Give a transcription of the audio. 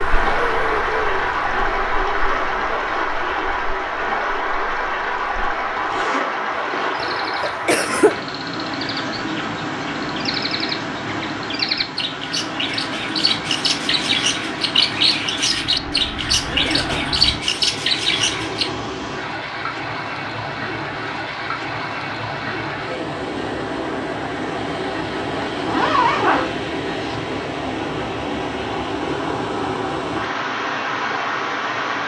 (no speech)